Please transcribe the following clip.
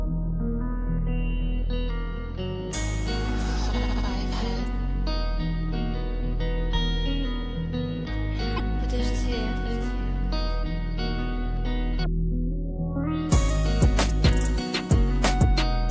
(no speech)